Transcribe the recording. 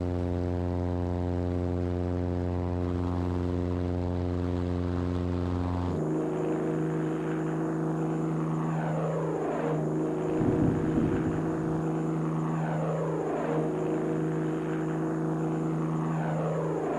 (no speech)